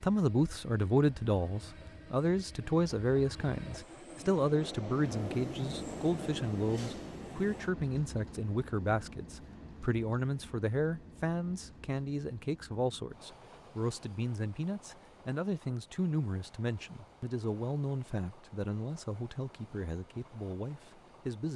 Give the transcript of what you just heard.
Some of the booths are devoted to dolls, others to toys of various kinds, still others to birds in cages, goldfish in globes, queer chirping insects in wicker baskets, pretty ornaments for the hair, fans, candies, and cakes of all sorts, roasted beans and peanuts, and other things too numerous to mention. It is a well-known fact that unless a hotel keeper has a capable wife, his business